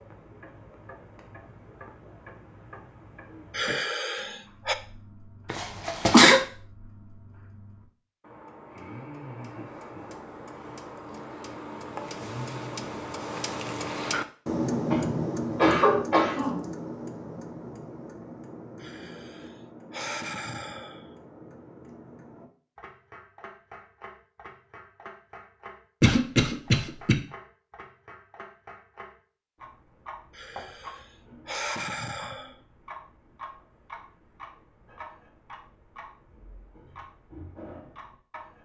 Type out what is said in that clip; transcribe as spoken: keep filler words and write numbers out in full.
(no speech)